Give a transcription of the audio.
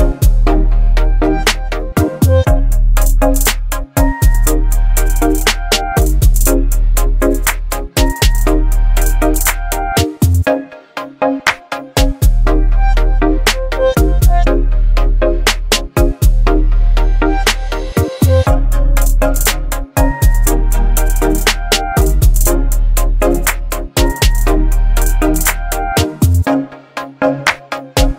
(no speech)